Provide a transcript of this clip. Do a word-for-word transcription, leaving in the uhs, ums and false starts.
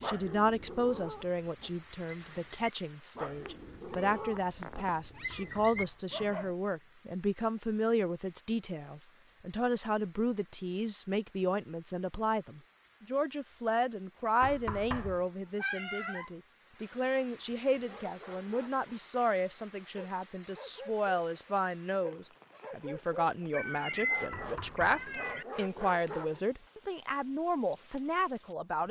She did not expose us during what she termed the catching stage, but after that had passed she called us to share her work and become familiar with its details, and taught us how to brew the teas, make the ointments, and apply them. Georgia fled and cried in anger over this indignity, declaring that she hated Castle and would not be sorry if something should happen to spoil his fine nose. "Have you forgotten your magic and witchcraft?" inquired the Wizard. "Something abnormal, fanatical about